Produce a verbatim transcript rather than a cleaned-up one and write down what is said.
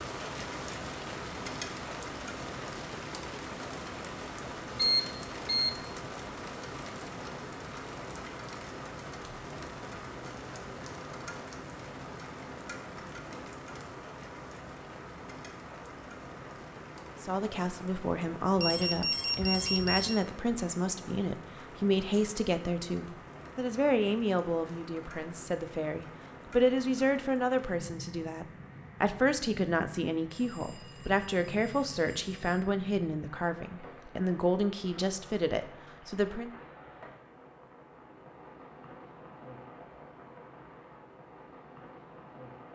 Saw the castle before him, all lighted up, and as he imagined that the princess must be in it, he made haste to get there too. "That is very amiable of you, dear prince," said the fairy, "but it is reserved for another person to do that." At first he could not see any keyhole, but after a careful search he found one hidden in the carving, and the golden key just fitted it, so the prince